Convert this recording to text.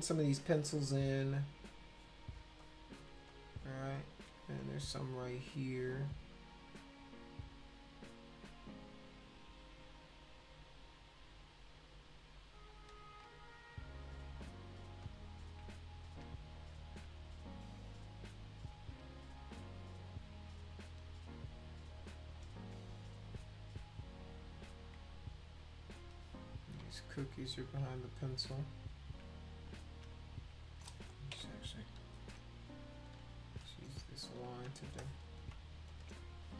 some of these pencils in. Alright, and there's some right here. These cookies are behind the pencil. Let's use this line to